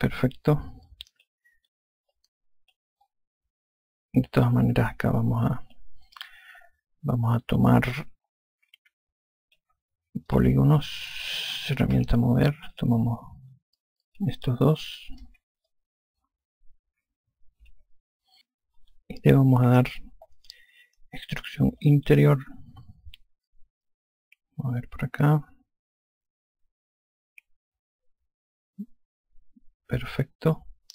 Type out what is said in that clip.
Perfecto. De todas maneras acá vamos a tomar polígonos, herramienta mover, tomamos estos dos y le vamos a dar extrusión interior. Vamos a ver por acá. Perfecto.